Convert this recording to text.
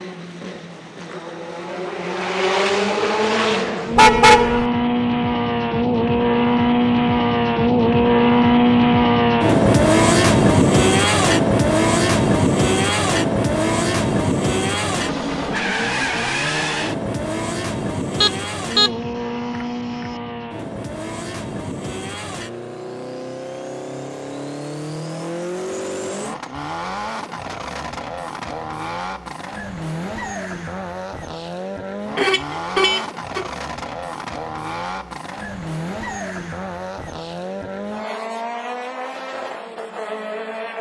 (no speech)